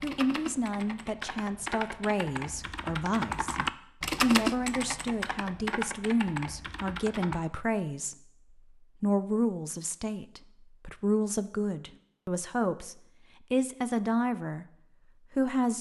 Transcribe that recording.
who envies none that chance doth raise or vice, who never understood how deepest wounds are given by praise, nor rules of state, but rules of good, who his hopes is as a diver who has